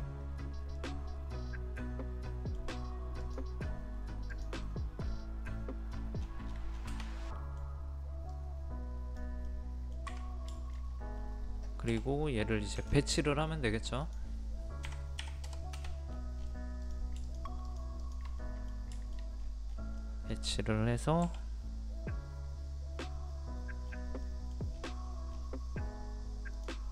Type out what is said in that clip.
그리고 얘를 이제 배치를 하면 되겠죠. 배치를 해서